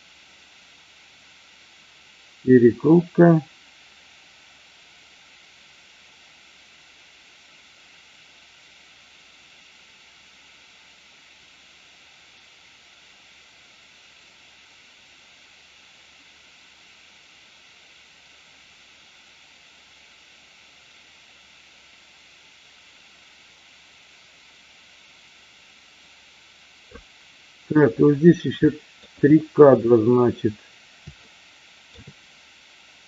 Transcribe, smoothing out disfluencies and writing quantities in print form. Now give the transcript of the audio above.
Перекрутка. Так, вот здесь еще 3 кадра, значит.